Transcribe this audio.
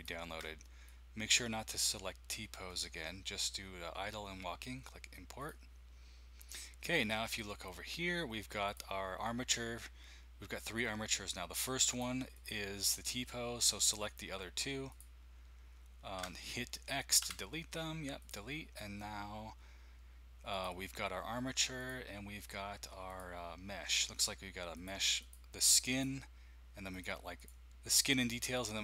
downloaded. Make sure not to select T-pose again, just do idle and walking, click import. Okay, now if you look over here, we've got our armature. We've got 3 armatures now. The first one is the T-pose, so select the other 2. Hit X to delete them. Yep, delete. And now we've got our armature and we've got our mesh. Looks like we've got a mesh, the skin, and then we got like the skin and details, and then